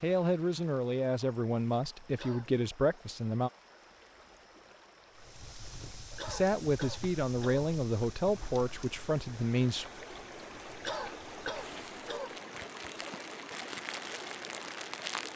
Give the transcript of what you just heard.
Hale had risen early, as everyone must, if he would get his breakfast in the mountains. He sat with his feet on the railing of the hotel porch which fronted the main street.